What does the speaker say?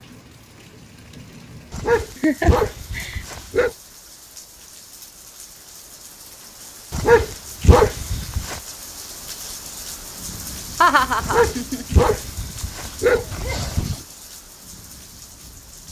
Ha ha ha ha.